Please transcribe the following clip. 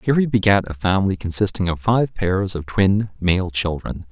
Here he begat a family consisting of 5 pairs of twin male children.